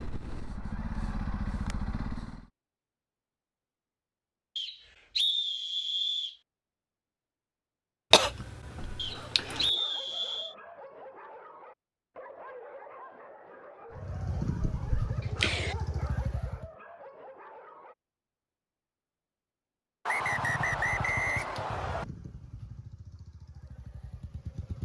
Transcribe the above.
(no speech)